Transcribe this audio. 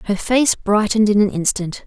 Her face brightened in an instant.